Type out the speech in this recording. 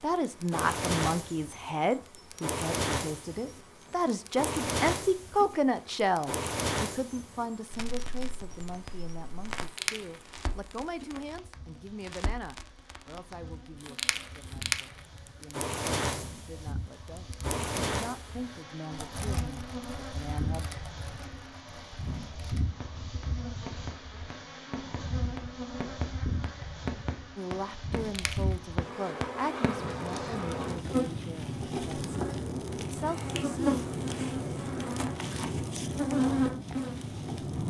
That is not a monkey's head, he said and tasted it. That is just an empty coconut shell. He couldn't find a single trace of the monkey in that monkey's stew. Let go my 2 hands and give me a banana, or else I will give you a handful. The man did not let go. He did not think this man would kill him. The man had laughter and folds of her cloak. Agnes was not the nature of the chair. Self-deceived.